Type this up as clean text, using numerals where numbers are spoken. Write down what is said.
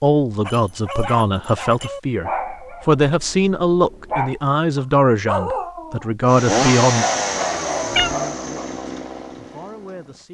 All the gods of Pegana have felt a fear, for they have seen a look in the eyes of Dorozhand that regardeth beyond. Far away the sea